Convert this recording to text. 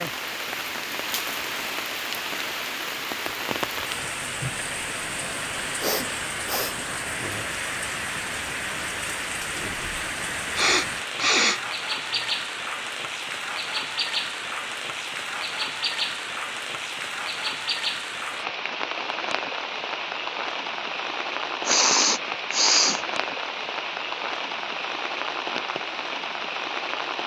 (no speech)